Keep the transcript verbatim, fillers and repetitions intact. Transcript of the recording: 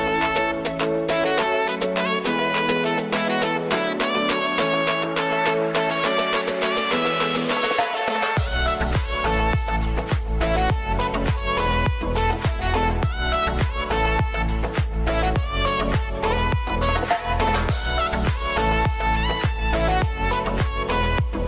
(no speech)